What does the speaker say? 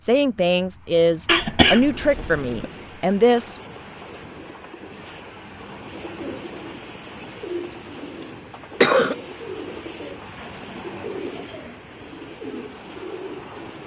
Saying things is a new trick for me, and this